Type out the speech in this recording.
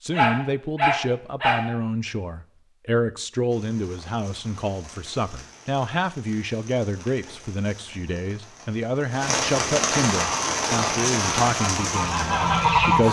Soon they pulled the ship up on their own shore. Eric strolled into his house and called for supper. "Now half of you shall gather grapes for the next few days, and the other half shall cut timber." After the talking began, because